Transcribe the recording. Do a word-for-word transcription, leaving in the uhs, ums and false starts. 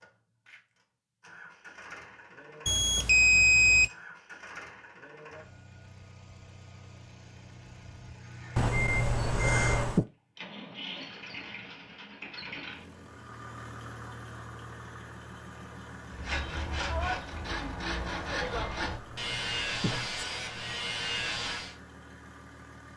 (no speech)